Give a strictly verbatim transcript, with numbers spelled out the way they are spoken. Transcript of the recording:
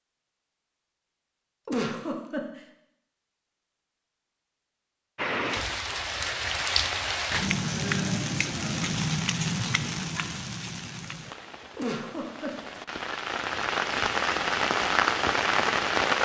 (no speech)